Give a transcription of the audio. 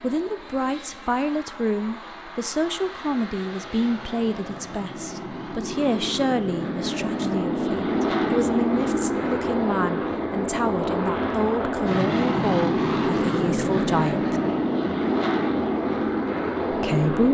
Within the bright, firelit room, the social comedy was being played at its best. But here surely was tragedy of fate. He was a magnificent-looking man, and towered in that old colonial hall like a youthful giant. Cable